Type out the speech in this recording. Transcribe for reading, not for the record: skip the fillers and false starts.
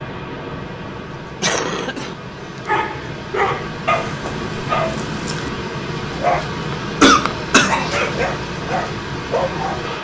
(no speech)